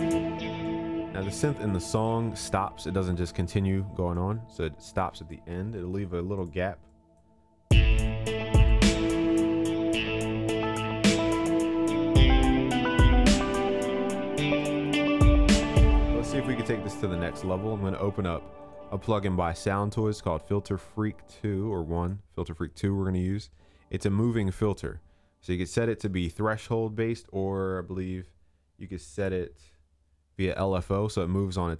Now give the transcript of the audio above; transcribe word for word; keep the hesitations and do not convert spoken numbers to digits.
Now the synth in the song stops. It doesn't just continue going on. So it stops at the end. It'll leave a little gap. Let's see if we can take this to the next level. I'm going to open up a plugin by Soundtoys called Filter Freak two or one. Filter Freak two we're going to use. It's a moving filter. So you can set it to be threshold based, or I believe you could set it via L F O so it moves on its